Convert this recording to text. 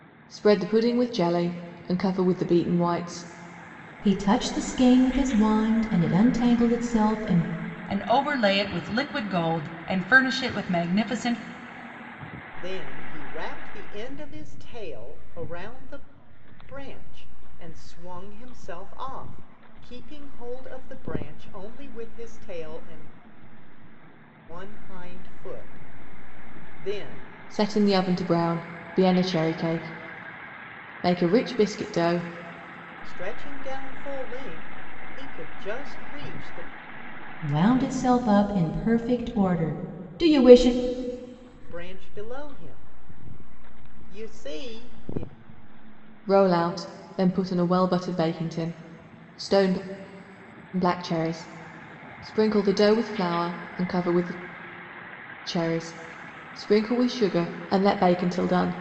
Spread the pudding with jelly and cover with the beaten whites. He touched the skein with his wand, and it untangled itself, and overlay it with liquid gold, and furnish it with magnificent. Then he wrapped the end of his tail around the branch and swung himself off, keeping hold of the branch only with his tail and one hind foot. Then set in the oven to brown Vienna cherry cake. Make a rich biscuit dough. Stretching down full length, he could just reach the wound itself up in perfect order. Do you wish it? Branch below him. You see. Roll out, then put in a well-buttered baking tin. Stoned black cherries. Sprinkle the dough with flour and cover with the cherries. Sprinkle with sugar and let bake until done.